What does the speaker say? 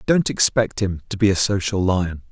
Don't expect him to be a social lion.